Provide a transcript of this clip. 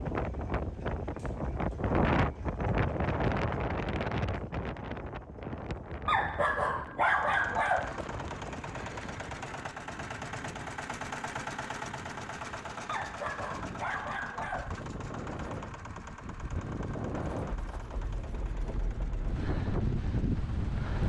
(no speech)